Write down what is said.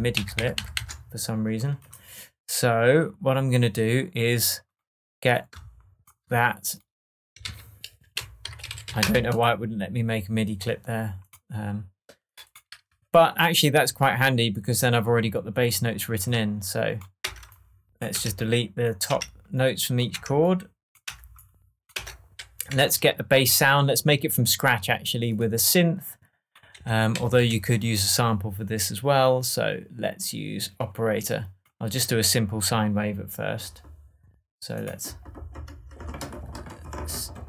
MIDI clip for some reason. So what I'm going to do is get that. I don't know why it wouldn't let me make a MIDI clip there. But actually that's quite handy because then I've already got the bass notes written in. So let's just delete the top notes from each chord. Let's get the bass sound. Let's make it from scratch actually with a synth. Although you could use a sample for this as well. So let's use operator. I'll just do a simple sine wave at first. So let's